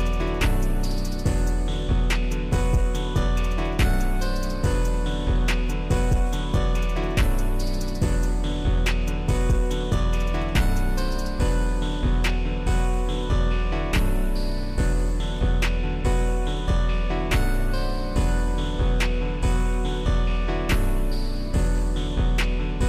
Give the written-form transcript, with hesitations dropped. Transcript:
(no speech)